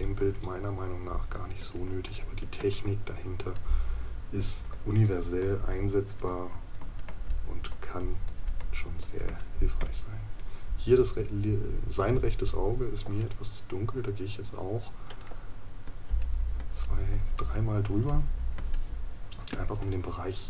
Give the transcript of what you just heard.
im Bild meiner Meinung nach gar nicht so nötig, aber die Technik dahinter ist universell einsetzbar und kann schon sehr hilfreich sein. Hier sein rechtes Auge ist mir etwas zu dunkel, da gehe ich jetzt auch 2-3 Mal drüber, einfach um den Bereich